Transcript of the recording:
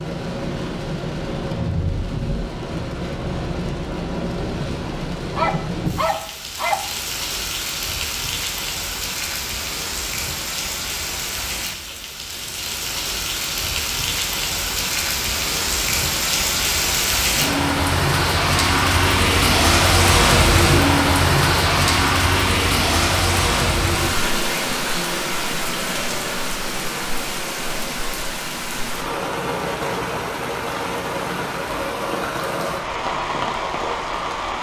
(no speech)